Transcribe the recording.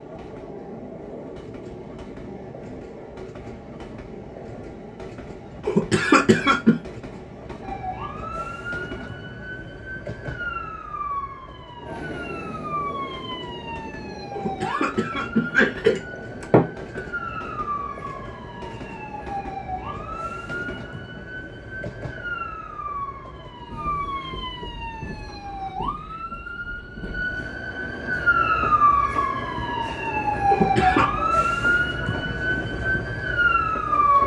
(no speech)